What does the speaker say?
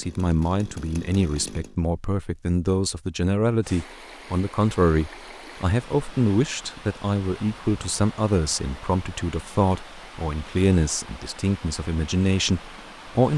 conceive my mind to be in any respect more perfect than those of the generality. On the contrary, I have often wished that I were equal to some others in promptitude of thought, or in clearness and distinctness of imagination, or in